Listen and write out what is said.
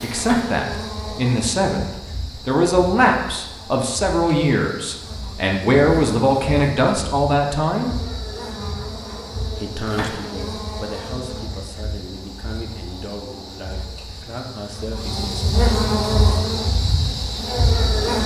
Except that, in the 7th, there was a lapse of several years. And where was the volcanic dust all that time? He turned to me, but the housekeeper suddenly becoming a dog like clapped herself in his